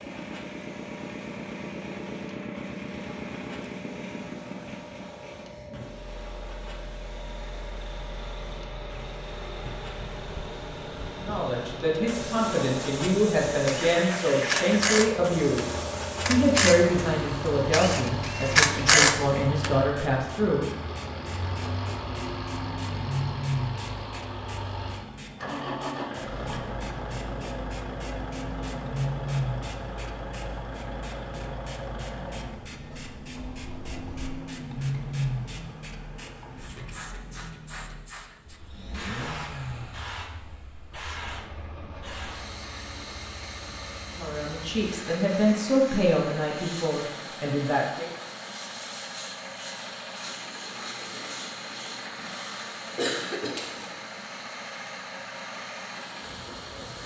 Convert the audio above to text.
Knowledge that his confidence in you has been again so shamefully abused. He had tarried behind in Philadelphia as Mr. Dinsmore and his daughter passed through. On the cheeks that had been so pale the night before, and in that great